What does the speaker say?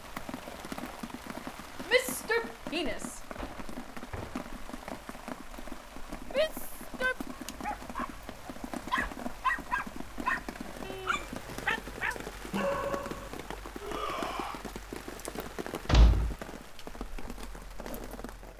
Mr. Penis.